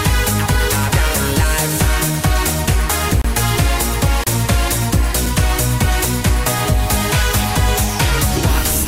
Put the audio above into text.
(no speech)